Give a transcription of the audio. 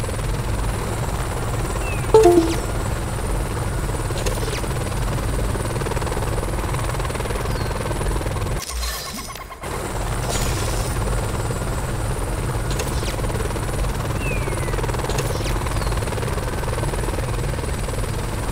(no speech)